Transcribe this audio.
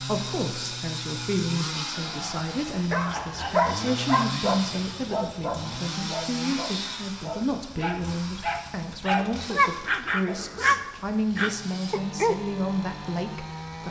Of course, as your feelings have so decided, and as this conversation has been so evidently unpleasant to you, it had better not be, remembered. Thanks, running all sorts of risks, climbing this mountain, sailing on that lake, but